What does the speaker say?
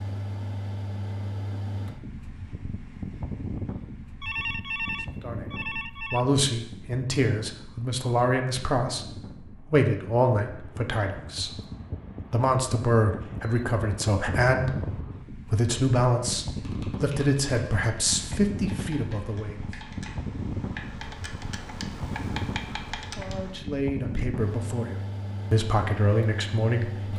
Starting. While Lucy, in tears, with Mr. Lorry and Miss Pross, waited all night for tidings. The monster bird had recovered itself and, with its new balance, lifted its head perhaps 50 feet above the wave. Arch laid a paper before him. In his pocket early next morning,